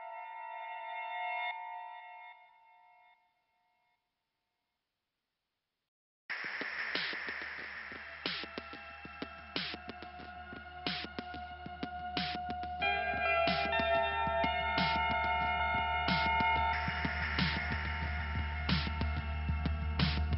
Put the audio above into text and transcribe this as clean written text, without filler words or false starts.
(no speech)